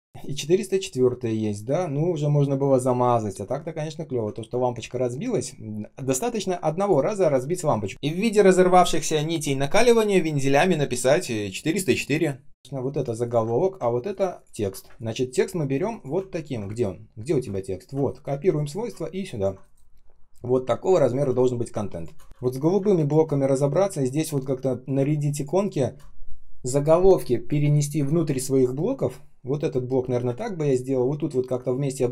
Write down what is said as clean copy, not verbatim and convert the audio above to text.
И 404 есть, да, ну уже можно было замазать, а так-то, конечно, клево. То, что лампочка разбилась, достаточно одного раза разбить лампочку. И в виде разорвавшихся нитей накаливания вензелями написать 404. Вот это заголовок, а вот это текст. Значит, текст мы берем вот таким. Где он? Где у тебя текст? Вот, копируем свойства и сюда. Вот такого размера должен быть контент. Вот с голубыми блоками разобраться, здесь вот как-то нарядить иконки, заголовки перенести внутрь своих блоков. Вот этот блок, наверное, так бы я сделал. Вот тут вот как-то вместе